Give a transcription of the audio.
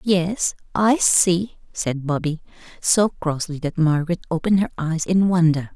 "Yes, I see," said Bobby, so crossly that Margaret opened her eyes in wonder.